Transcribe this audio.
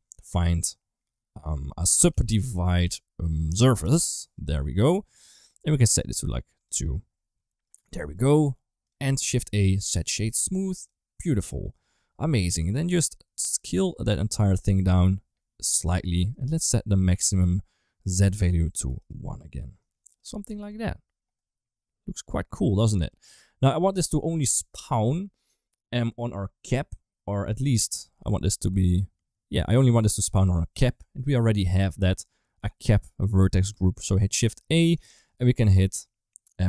find a subdivide surface. There we go. And we can set it to like 2. There we go. And Shift A, set shade smooth. Beautiful. Amazing. And then just scale that entire thing down slightly. And let's set the maximum Z value to 1 again. Something like that. Looks quite cool, doesn't it? Now I want this to only spawn on our cap, or at least I want this to be, yeah, I only want this to spawn on our cap, and we already have that, a cap, a vertex group. So hit Shift A, and we can hit